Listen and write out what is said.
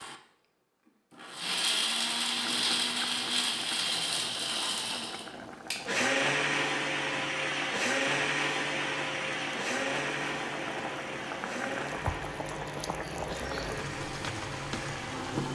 (no speech)